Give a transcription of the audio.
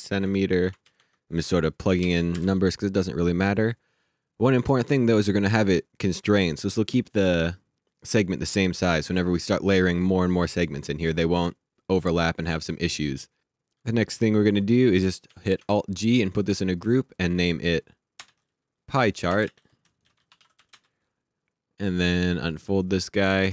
centimeter. I'm just sort of plugging in numbers because it doesn't really matter. One important thing though is we're going to have it constrained. So this will keep the segment the same size. Whenever we start layering more and more segments in here, they won't overlap and have some issues. The next thing we're going to do is just hit Alt-G and put this in a group and name it pie chart. And then unfold this guy.